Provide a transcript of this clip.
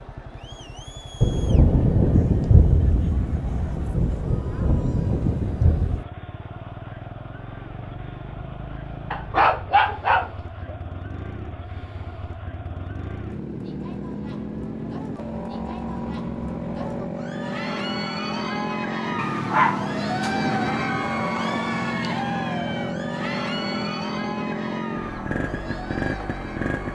(no speech)